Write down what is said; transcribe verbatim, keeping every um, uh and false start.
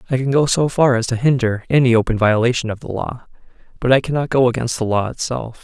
I can go so far as to hinder any open violation of the law, but I cannot go against the law itself.